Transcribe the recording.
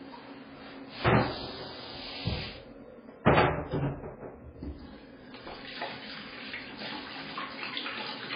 (no speech)